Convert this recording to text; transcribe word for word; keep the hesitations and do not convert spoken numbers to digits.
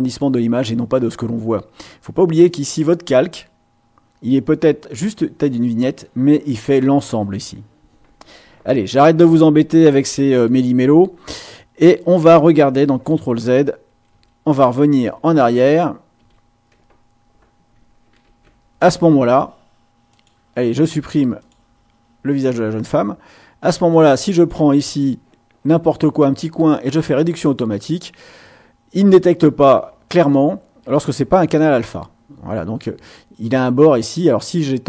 de l'image et non pas de ce que l'on voit. Il ne faut pas oublier qu'ici, votre calque, il est peut-être juste tête d'une vignette, mais il fait l'ensemble ici. Allez, j'arrête de vous embêter avec ces euh, méli-mélos et on va regarder dans contrôle Z. On va revenir en arrière. À ce moment-là, allez, je supprime le visage de la jeune femme. À ce moment-là, si je prends ici n'importe quoi, un petit coin, et je fais réduction automatique, il ne détecte pas clairement lorsque ce n'est pas un canal alpha. Voilà, donc il a un bord ici. Alors si j'ai